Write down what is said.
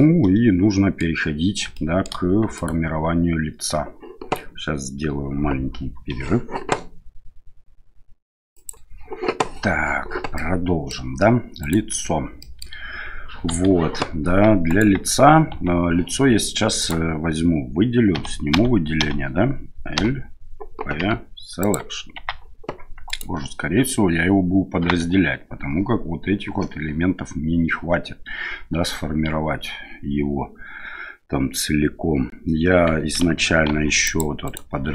Ну и нужно переходить, да, к формированию лица. Сейчас сделаю маленький перерыв. Так, продолжим, да, лицо. Вот, да, для лица, лицо я сейчас возьму, выделю, сниму выделение, да, LP Selection. Уже, скорее всего, я его буду подразделять, потому как вот этих вот элементов мне не хватит, да, сформировать его там целиком. Я изначально еще вот этот